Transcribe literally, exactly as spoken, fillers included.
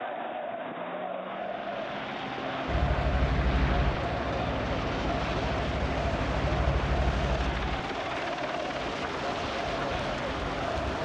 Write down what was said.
(no speech)